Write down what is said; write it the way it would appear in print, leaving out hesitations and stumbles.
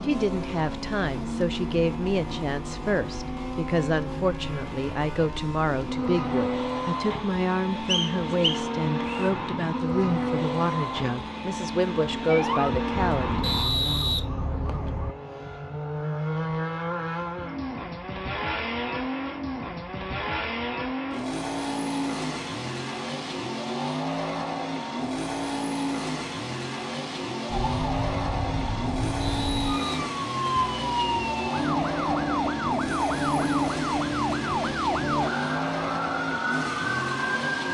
She didn't have time, so she gave me a chance first, because unfortunately I go tomorrow to Bigwood. I took my arm from her waist and groped about the room for the water jug. Mrs. Wimbush goes by the calendar.